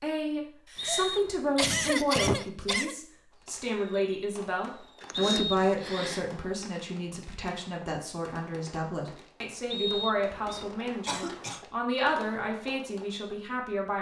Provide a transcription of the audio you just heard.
Something to roast and boil, if you please, stammered Lady Isabel. I want to buy it for a certain personage who needs a protection of that sort under his doublet. Might save you the worry of household management. On the other, I fancy we shall be happier by